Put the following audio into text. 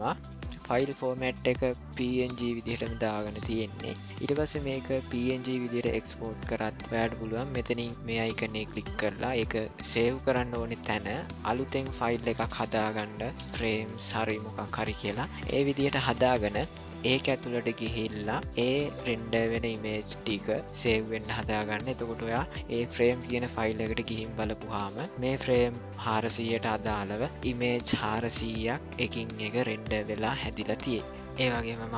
File format එක PNG විදිහටම දාගෙන තියෙන්නේ. ඊට පස්සේ මේක PNG විදිහට එක්ස්පෝර්ට් කරත් ඔයාලට පුළුවන් මෙතනින් මේ අයිකන් එක ක්ලික් කරලා ඒක සේව් කරන්න ඕනේ තැන අලුතෙන් ෆයිල් එකක් හදාගන්න ෆ්‍රේම්ස් හරි මොකක් හරි කියලා ඒ විදිහට හදාගෙන ඒක ඇතුළට ගිහිල්ලා ඒ රෙන්ඩර් වෙන ඉමේජ් ටික සේව් වෙන්න හදාගන්න. එතකොට ඔයා ඒ ෆ්‍රේම් කියන ෆයිල් එකට ගිහින් බලපුවාම මේ ෆ්‍රේම් 400ට අදාළව ඉමේජ් 400ක් එකින් එක රෙන්ඩර් වෙලා හැදිලා තියෙන්නේ. ඒ වගේම